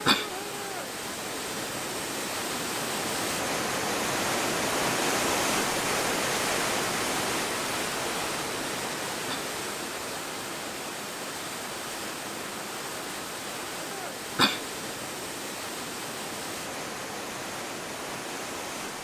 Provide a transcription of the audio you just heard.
(no speech)